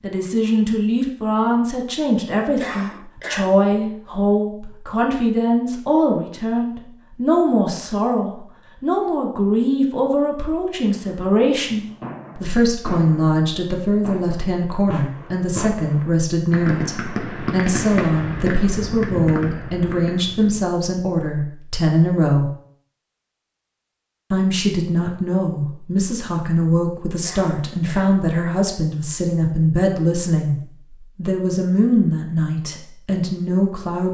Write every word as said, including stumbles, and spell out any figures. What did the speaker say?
The decision to leave France had changed everything. Joy, hope, confidence, all returned. No more sorrow, no more grief over approaching separation. The first coin lodged at the further left-hand corner, and the second rested near it. And so on, the pieces were rolled and ranged themselves in order, ten in a row. Time she did not know. Missus Hockin awoke with a start and found that her husband was sitting up in bed listening. There was a moon that night, and no clouds